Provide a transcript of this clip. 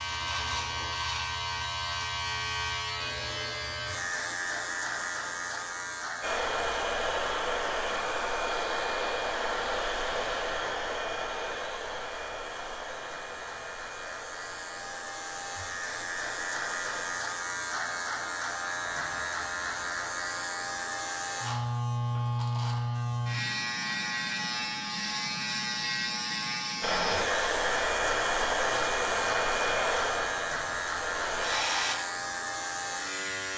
(no speech)